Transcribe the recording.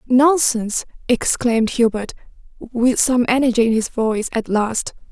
"Nonsense!" exclaimed Hubert, with some energy in his voice at last.